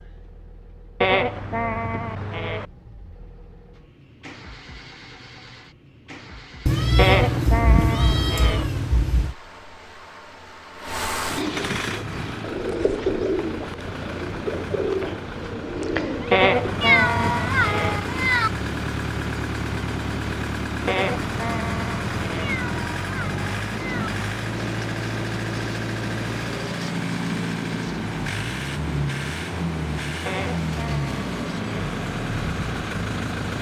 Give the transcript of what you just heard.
(no speech)